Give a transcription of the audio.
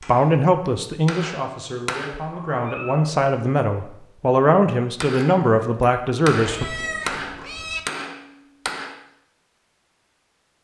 Bound and helpless, the English officer lay upon the ground at one side of the meadow, while around him stood a number of the black deserters from